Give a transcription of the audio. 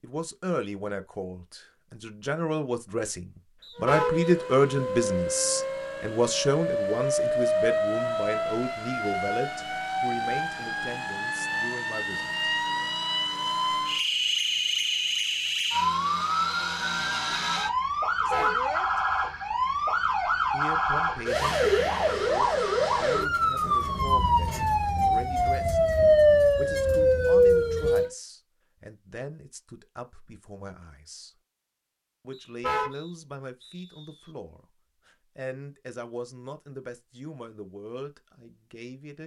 It was early when I called, and the general was dressing, but I pleaded urgent business, and was shown at once into his bedroom by an old Negro valet who remained in attendance during my visit. Here Pompey already dressed, which it stood on in a trice, and then it stood up before my eyes, which lay close by my feet on the floor, and as I was not in the best humor in the world, I gave it a